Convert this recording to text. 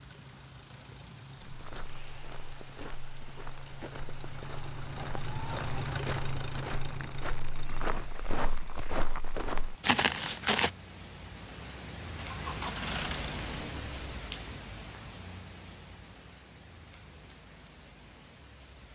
(no speech)